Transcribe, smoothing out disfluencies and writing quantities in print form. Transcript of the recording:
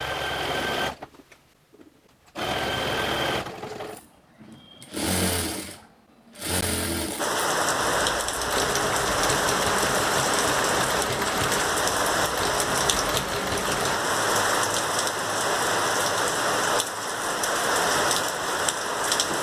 (no speech)